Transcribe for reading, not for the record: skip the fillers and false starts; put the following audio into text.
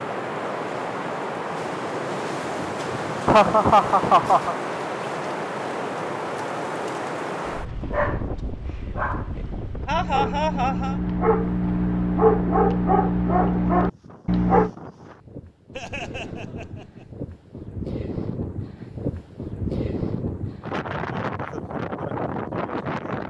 (no speech)